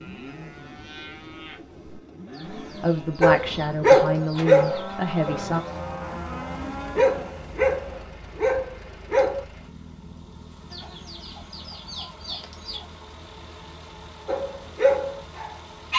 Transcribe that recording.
Of the black shadow behind the loom, a heavy sigh.